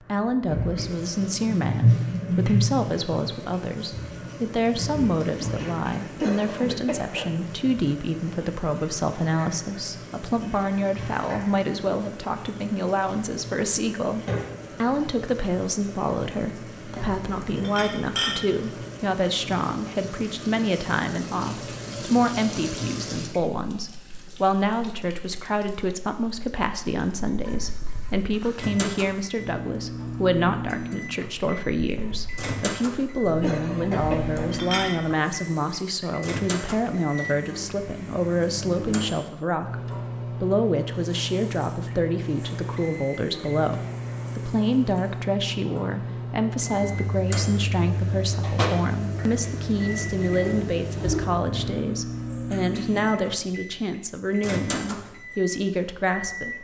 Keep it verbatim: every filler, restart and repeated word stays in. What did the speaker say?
Alan Douglas was a sincere man, with himself as well as with others, yet there are some motives that lie, from their first inception, too deep even for the probe of self-analysis. A plump barnyard fowl might as well have talked of making allowances for a seagull. Alan took the pails and followed her, the path not being wide enough for two. Jabez Strong had preached many a time and oft to more empty pews than full ones, while now the church was crowded to its utmost capacity on Sundays, and people came to hear Mister Douglas, who had not darkened a church door for years. A few feet below him, Lynn Oliver was lying on a mass of mossy soil which was apparently on the verge of slipping over a sloping shelf of rock, below which was a sheer drop of thirty feet to the cool boulders below. The plain, dark dress she wore emphasized the grace and strength of her supple form, amidst the keen, stimulating debates of his college days, and now there seemed a chance of renewing them. He was eager to grasp it.